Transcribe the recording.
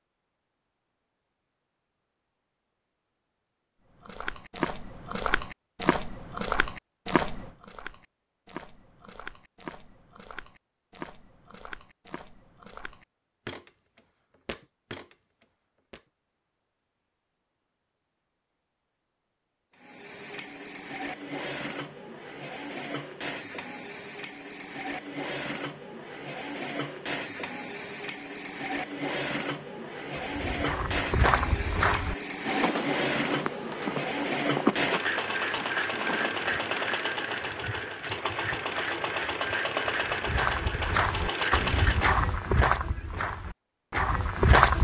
(no speech)